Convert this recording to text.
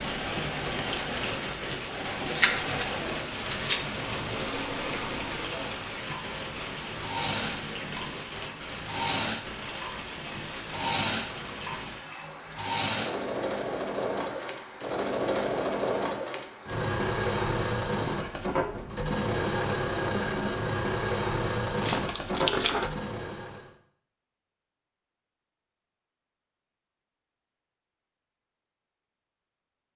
(no speech)